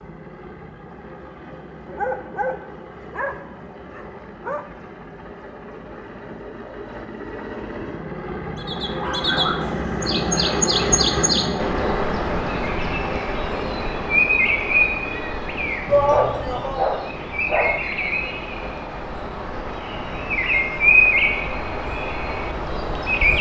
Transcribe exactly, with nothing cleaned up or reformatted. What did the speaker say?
(no speech)